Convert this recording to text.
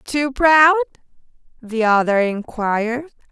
Too proud? The other inquired.